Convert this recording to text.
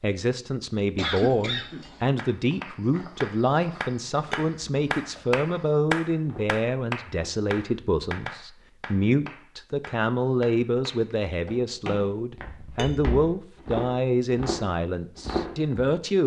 Existence may be born, and the deep root of life and sufferance make its firm abode in bare and desolated bosoms. Mute the camel labours with the heaviest load, and the wolf dies in silence. In virtue